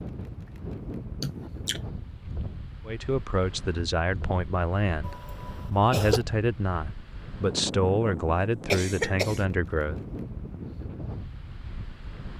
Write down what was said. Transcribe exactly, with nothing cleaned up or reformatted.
Way to approach the desired point by land. Maud hesitated not, but stole or glided through the tangled undergrowth.